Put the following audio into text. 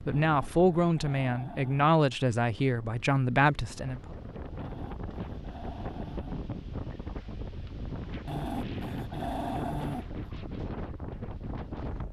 but now full grown to man, acknowledged as I hear by John the Baptist and in public.